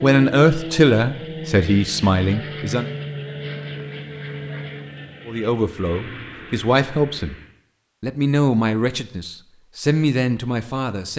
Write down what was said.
"When an earth-tiller," said he, smiling, "is on the overflow, his wife helps him. Let me know my wretchedness. Send me then to my father.